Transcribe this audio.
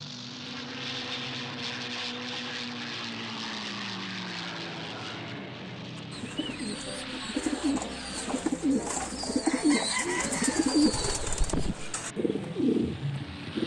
(no speech)